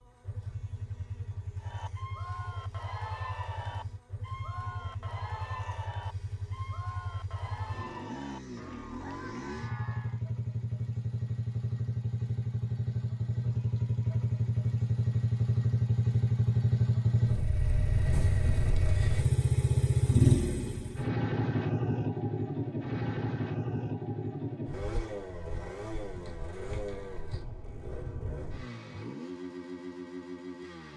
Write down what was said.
(no speech)